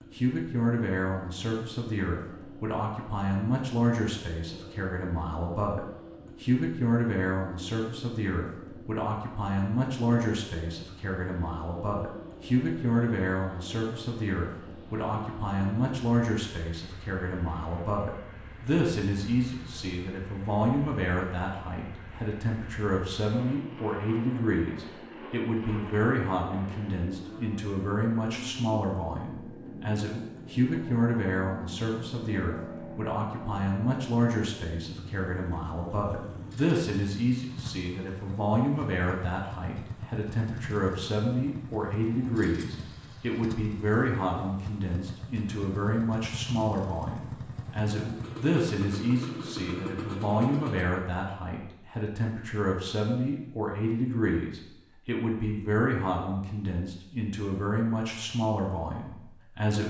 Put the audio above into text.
cubic yard of air on the surface of the Earth would occupy a much larger space if carried a mile above it. A cubic yard of air on the surface of the Earth would occupy a much larger space if carried a mile above it. A cubic yard of air on the surface of the Earth would occupy a much larger space if carried a mile above it. Thus, it is easy to see that if a volume of air at that height had a temperature of 70 or 80 degrees, it would be very hot when condensed into a very much smaller volume, as a cubic yard of air on the surface of the Earth would occupy a much larger space if carried a mile above it. Thus, it is easy to see that if a volume of air at that height had a temperature of 70 or 80 degrees, it would be very hot when condensed into a very much smaller volume, Thus, it is easy to see that if a volume of air at that height had a temperature of 70 or 80 degrees, it would be very hot when condensed into a very much smaller volume, as it